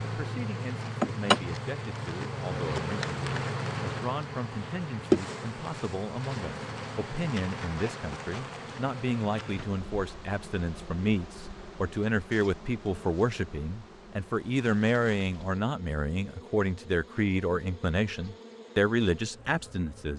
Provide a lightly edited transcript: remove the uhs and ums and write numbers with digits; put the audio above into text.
Preceding instances may be objected to, although as drawn from contingencies impossible among us. Opinion in this country, not being likely to enforce abstinence from meats, or to interfere with people for worshiping, and for either marrying or not marrying according to their creed or inclination, their religious abstinences.